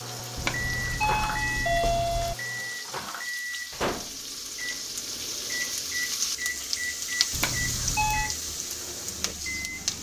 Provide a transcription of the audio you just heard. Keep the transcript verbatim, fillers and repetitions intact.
(no speech)